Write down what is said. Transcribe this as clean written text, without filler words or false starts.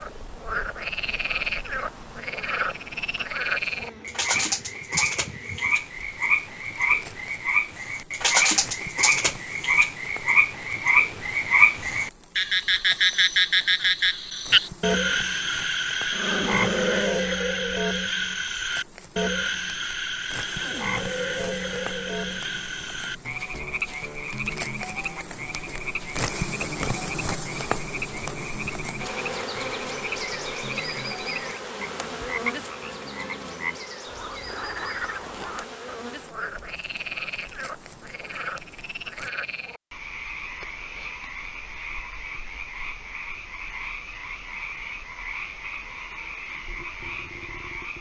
(no speech)